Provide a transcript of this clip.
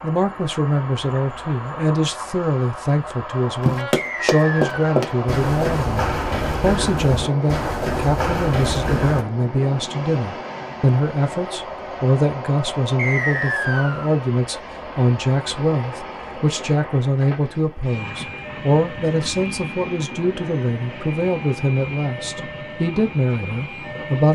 The Marquis remembers it all too, and is thoroughly thankful to his wife, showing his gratitude every now and then, while suggesting that Captain and Mrs. De Baron may be asked to dinner. In her efforts, or that Gus was enabled to found arguments on Jack's wealth, which Jack was unable to oppose, or that a sense of what was due to the lady prevailed with him at last. He did marry her, about